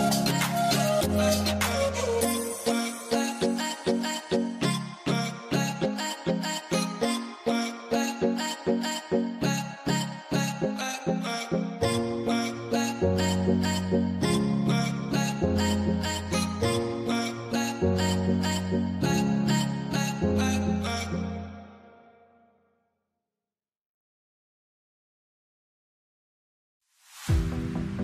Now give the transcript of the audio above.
(no speech)